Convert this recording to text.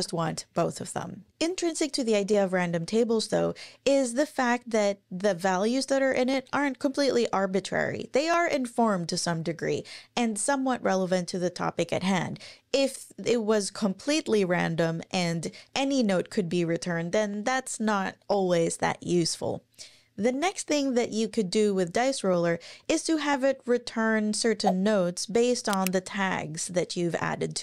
want both of them. Intrinsic to the idea of random tables, though, is the fact that the values that are in it aren't completely arbitrary. They are informed to some degree and somewhat relevant to the topic at hand. If it was completely random and any note could be returned, then that's not always that useful. The next thing that you could do with Dice Roller is to have it return certain notes based on the tags that you've added to